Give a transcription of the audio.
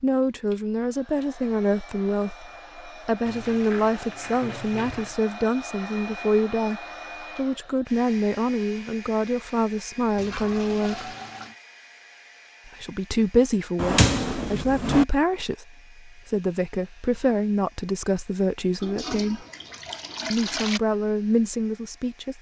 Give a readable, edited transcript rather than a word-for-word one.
No, children, there is a better thing on earth than wealth. A better thing than life itself, and that is to have done something before you die, for which good men may honour you, and God your Father smile upon your work. I shall be too busy for work. I shall have 2 parishes, said the vicar, preferring not to discuss the virtues of that dame. Neat umbrella, mincing little speeches.